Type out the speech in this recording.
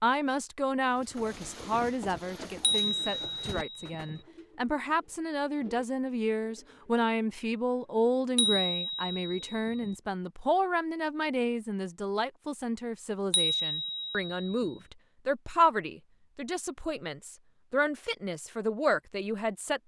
I must go now to work as hard as ever to get things set to rights again. And perhaps in another dozen of years, when I am feeble, old, and gray, I may return and spend the poor remnant of my days in this delightful center of civilization. Unmoved, their poverty, their disappointments, their unfitness for the work that you had set